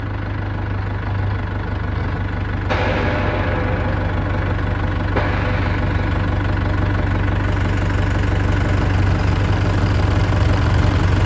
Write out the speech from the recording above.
(no speech)